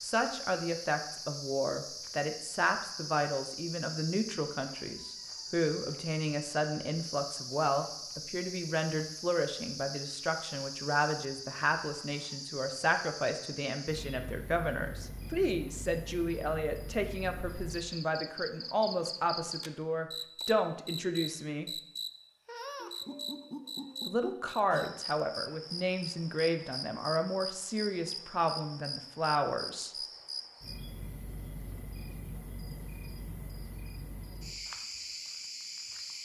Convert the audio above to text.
Such are the effects of war, that it saps the vitals even of the neutral countries, who, obtaining a sudden influx of wealth, appear to be rendered flourishing by the destruction which ravages the hapless nations who are sacrificed to the ambition of their governors. "Please," said Julie Elliott, taking up her position by the curtain almost opposite the door, "don't introduce me." The little cards, however, with names engraved on them, are a more serious problem than the flowers.